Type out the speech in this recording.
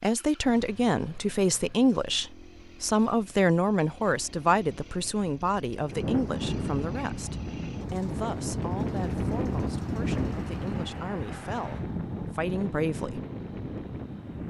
As they turned again to face the English, some of their Norman horse divided the pursuing body of the English from the rest, and thus all that foremost portion of the English army fell, fighting bravely.